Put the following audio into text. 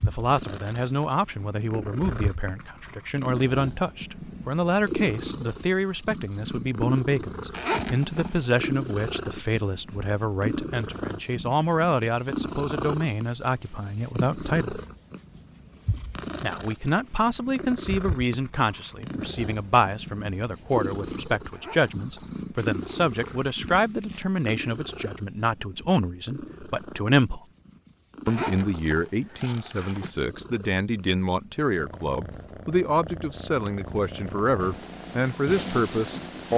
The philosopher, then, has no option whether he will remove the apparent contradiction or leave it untouched, for in the latter case the theory respecting this would be Bonum Bacon's, into the possession of which the fatalist would have a right to enter, and chase all morality out of its supposed domain as occupying it without title. Now, we cannot possibly conceive a reason consciously receiving a bias from any other quarter with respect to its judgments, for then the subject would ascribe the determination of its judgment not to its own reason, but to an impulse. In the year 1876, the Dandy Dinmont Terrier Club, with the object of settling the question forever, and for this purpose